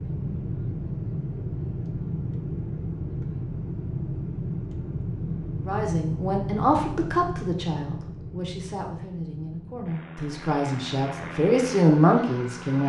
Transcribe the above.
Rising, went and offered the cup to the child, where she sat with her knitting in a corner. These cries and shouts, fairies and monkeys came out.